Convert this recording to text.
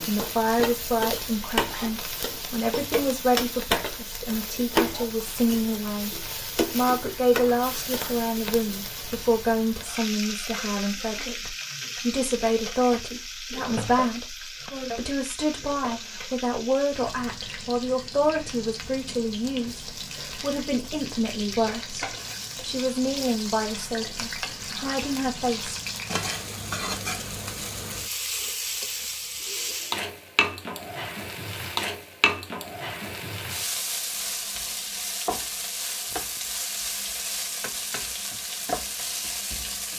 and the fire was bright and crackling. When everything was ready for breakfast and the tea kettle was singing away, Margaret gave a last look around the room before going to summon Mr. Hal and Frederick. You disobeyed authority. That was bad. But to have stood by without word or act while the authority was brutally used would have been infinitely worse. She was kneeling by the sofa, hiding her face.